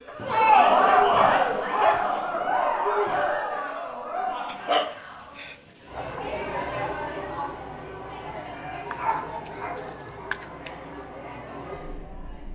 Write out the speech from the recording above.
(no speech)